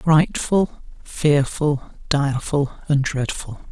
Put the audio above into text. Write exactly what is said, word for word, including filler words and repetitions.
frightful, fearful, direful, and dreadful.